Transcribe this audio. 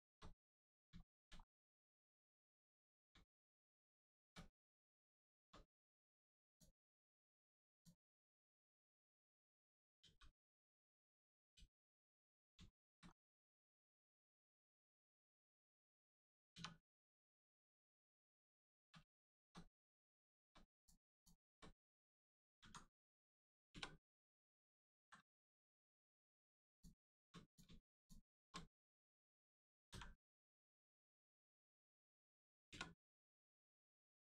(no speech)